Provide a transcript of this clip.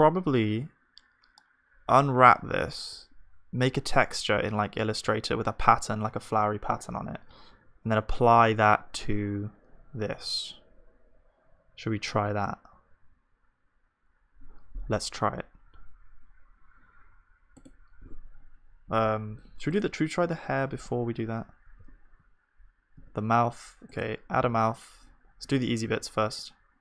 probably unwrap this, make a texture in like Illustrator with a pattern, like a flowery pattern on it, and then apply that to this. Should we try that? Let's try it. Should we try the hair before we do that? The mouth. Okay, add a mouth. Let's do the easy bits first.